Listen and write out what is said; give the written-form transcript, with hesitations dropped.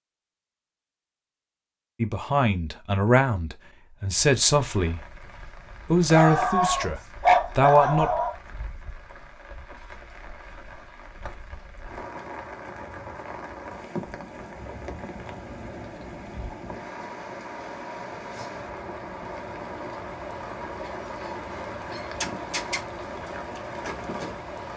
behind and around, and said softly, "O Zarathustra, thou art not..."